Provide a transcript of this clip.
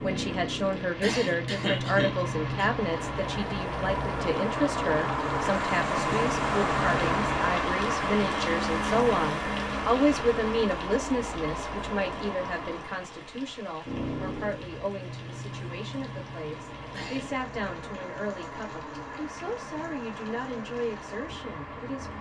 When she had shown her visitor different articles and cabinets that she deemed likely to interest her, some tapestries, wood carvings, ivories, miniatures, and so on, always with a mien of listlessness which might either have been constitutional or partly owing to the situation of the place, they sat down to an early cup of tea. "I'm so sorry you do not enjoy exertion. It is